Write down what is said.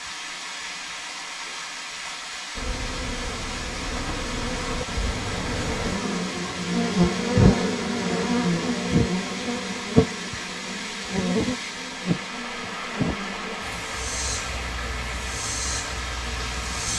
(no speech)